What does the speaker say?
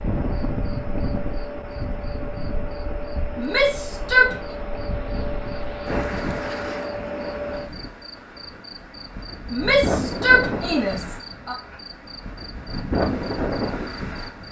Mr. Penis.